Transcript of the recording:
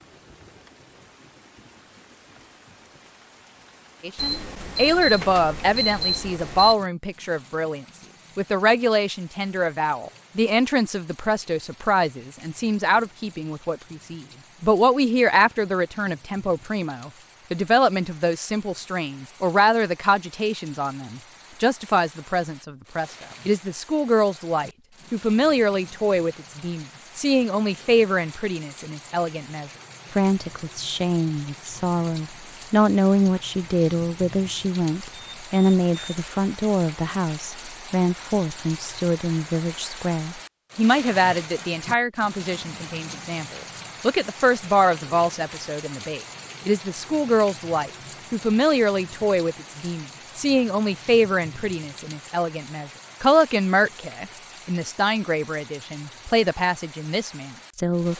Alert above evidently sees a ballroom picture of brilliancy, with the regulation tender avowal. The entrance of the presto surprises and seems out of keeping with what precedes. But what we hear after the return of tempo primo, the development of those simple strains, or rather the cogitations on them, justifies the presence of the presto. It is the schoolgirl's delight, who familiarly toy with its demons, seeing only favor and prettiness in its elegant measure. Frantic with shame, with sorrow, not knowing what she did or whither she went, Anna made for the front door of the house, ran forth and stood in the village square. He might have added that the entire composition contains examples. Look at the first bar of the valse episode in the bait. It is the schoolgirl's delight, who familiarly toy with its demons, seeing only favor and prettiness in its elegant measure. Kullak and Mertke, in the Steingraber edition, play the passage in this manner. Still look